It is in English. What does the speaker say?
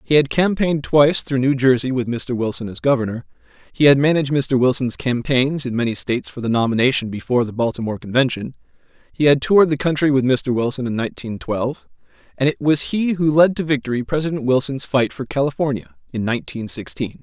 He had campaigned twice through New Jersey with Mr. Wilson as governor. He had managed Mr. Wilson's campaigns in many states for the nomination before the Baltimore Convention. He had toured the country with Mr. Wilson in 1912, and it was he who led to victory President Wilson's fight for California in 1916.